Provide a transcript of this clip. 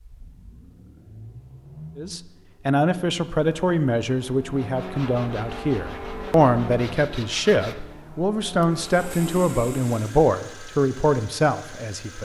And unofficial predatory measures which we have condoned out here. Informed that he kept his ship, Wolverstone stepped into a boat and went aboard to report himself, as he put it.